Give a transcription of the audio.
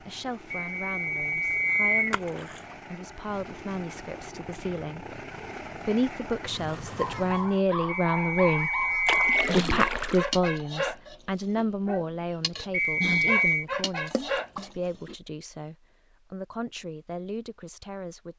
A shelf ran round the rooms, high on the wall, and was piled with manuscripts to the ceiling. Beneath the bookshelves that ran nearly round the room were packed with volumes, and a number more lay on the table and even in the corners, to be able to do so. On the contrary, their ludicrous terrors were